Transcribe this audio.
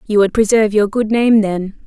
You would preserve your good name then.